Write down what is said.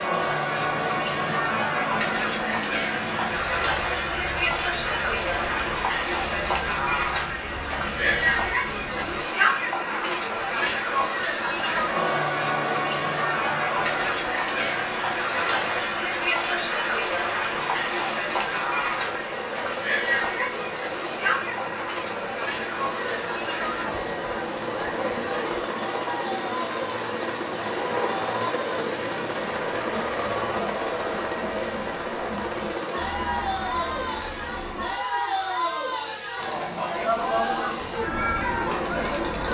(no speech)